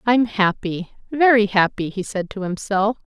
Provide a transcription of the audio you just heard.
"I'm happy, very happy," he said to himself.